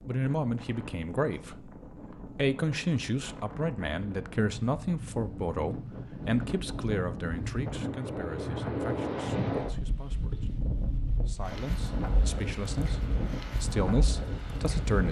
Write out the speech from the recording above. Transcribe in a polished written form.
but in a moment he became grave. A conscientious, upright man that cares nothing for Bodo and keeps clear of their intrigues, conspiracies and factions. That's his password. Silence, speechlessness, stillness, taciturnity.